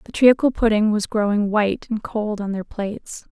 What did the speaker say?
The treacle pudding was growing white and cold on their plates.